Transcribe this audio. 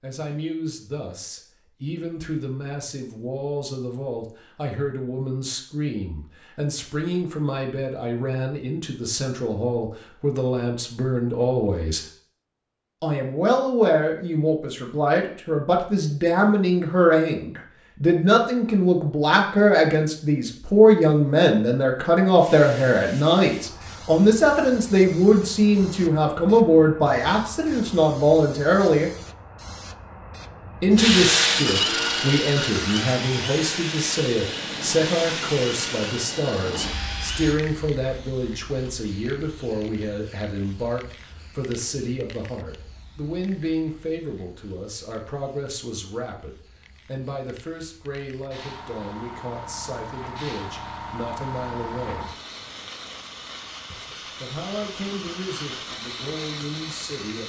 As I mused thus, even through the massive walls of the vault I heard a woman's scream, and springing from my bed I ran into the central hall, where the lamps burned always. "I am well aware," Eumolpus replied, "to rebut this damning harangue, that nothing can look blacker against these poor young men than their cutting off their hair at night. On this evidence they would seem to have come aboard by accident, not voluntarily." Into this skiff we entered, and having hoisted the sail, set our course by the stars, steering for that village whence a year before we had embarked for the City of the Heart. The wind being favorable to us, our progress was rapid, and by the first gray light at dawn we caught sight of the village not a mile away. But how I came to visit the golden city